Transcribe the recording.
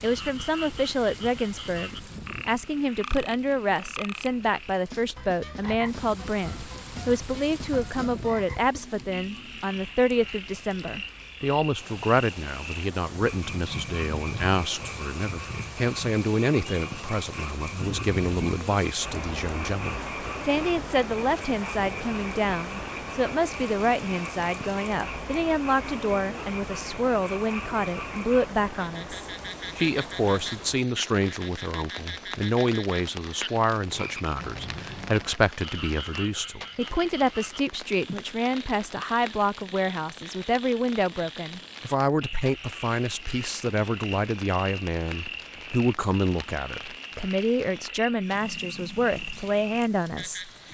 It was from some official at Regensburg, asking him to put under arrest and send back by the first boat a man called Brant, who was believed to have come aboard at Absfothin on the 30th of December. He almost regretted now that he had not written to Mrs. Dale and asked for an interview. Can't say I'm doing anything at the present moment. I was giving a little advice to these young gentlemen. Sandy had said the left-hand side coming down, so it must be the right-hand side going up. Then he unlocked a door, and with a swirl the wind caught it and blew it back on us. He, of course, had seen the stranger with her uncle, and knowing the ways of the squire in such matters, had expected to be introduced to him. He pointed up a steep street which ran past a high block of warehouses with every window broken. If I were to paint the finest piece that ever delighted the eye of man, who would come and look at it? Committee or its German masters was worth to lay a hand on us.